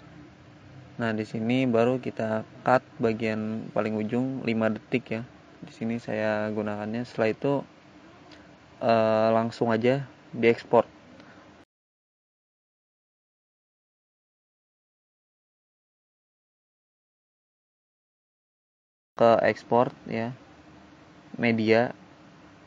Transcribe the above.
Nah, di sini baru kita cut bagian paling ujung 5 detik ya. Di sini saya gunakannya. Setelah itu langsung aja diekspor. Ke export ya, media.